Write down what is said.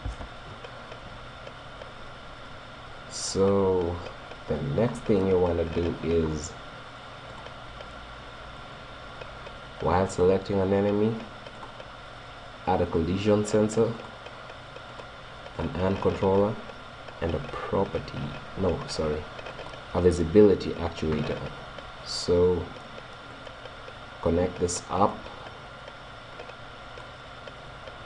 So the next thing you want to do is, while selecting an enemy, add a collision sensor, an hand controller, and a visibility actuator. So connect this up